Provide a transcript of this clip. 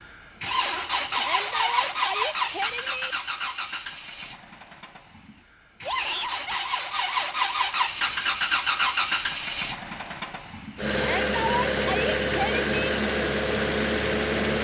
And are you kidding me? And are you kidding me?